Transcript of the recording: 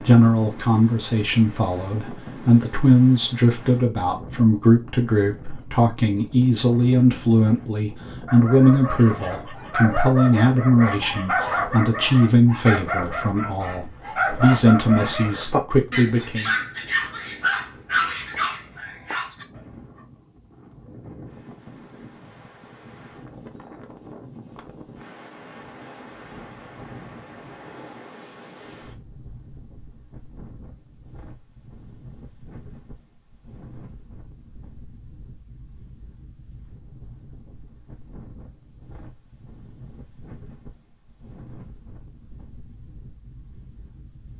General conversation followed, and the twins drifted about from group to group, talking easily and fluently, and winning approval, compelling admiration, and achieving favor from all. These intimacies quickly became...